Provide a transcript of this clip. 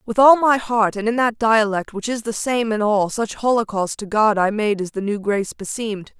With all my heart, and in that dialect which is the same in all, such holocaust to God I made as the new grace beseemed.